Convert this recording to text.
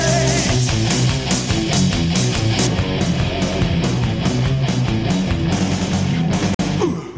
(no speech)